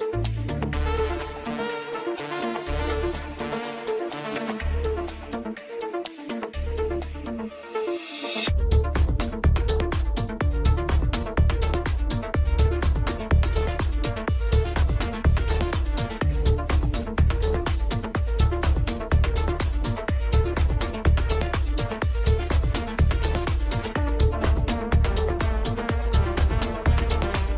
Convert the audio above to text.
(no speech)